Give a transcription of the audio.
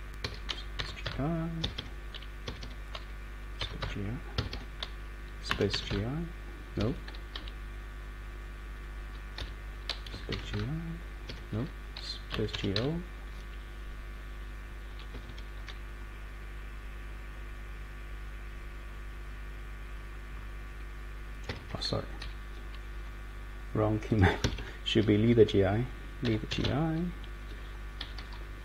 Space GI, nope. Space GI, nope. Space GO. Oh, sorry. Wrong key map. Should be leader GI. Leader GI.